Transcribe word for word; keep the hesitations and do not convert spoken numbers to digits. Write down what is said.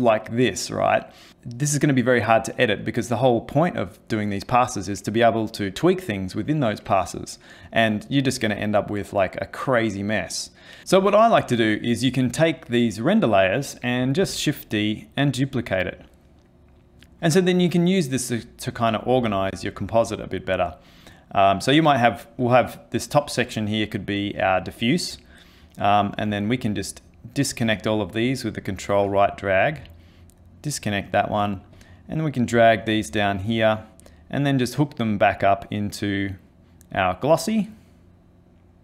like this, right? This is going to be very hard to edit because the whole point of doing these passes is to be able to tweak things within those passes. And you're just going to end up with like a crazy mess. So what I like to do is you can take these render layers and just Shift D and duplicate it. And so then you can use this to, to kind of organize your composite a bit better. Um, so you might have, we'll have this top section here could be our diffuse. Um, and then we can just disconnect all of these with the control right drag. Disconnect that one, and then we can drag these down here and then just hook them back up into our glossy.